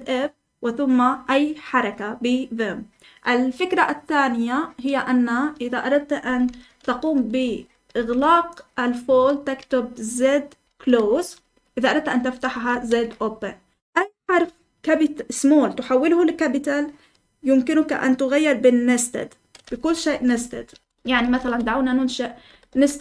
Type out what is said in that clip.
if وثم أي حركة ب them. الفكرة الثانية هي أن إذا أردت أن تقوم بإغلاق الفول تكتب Z close، إذا أردت أن تفتحها Z open. أي حرف small تحوله لكابيتال يمكنك أن تغير بالnested، بكل شيء nested. يعني مثلا دعونا ننشئ nested